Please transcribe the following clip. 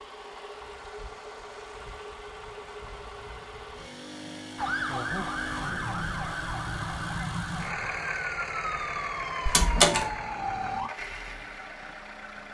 (no speech)